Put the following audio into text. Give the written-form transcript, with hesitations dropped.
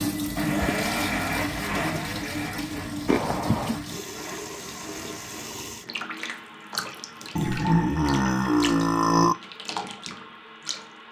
(no speech)